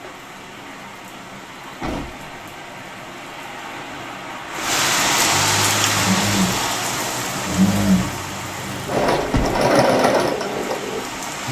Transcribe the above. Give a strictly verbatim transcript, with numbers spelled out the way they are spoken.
(no speech)